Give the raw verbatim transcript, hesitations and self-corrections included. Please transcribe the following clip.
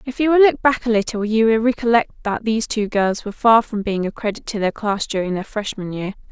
If you will look back a little, you will recollect that these two girls were far from being a credit to their class during their freshman year.